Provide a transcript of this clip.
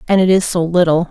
and it is so little.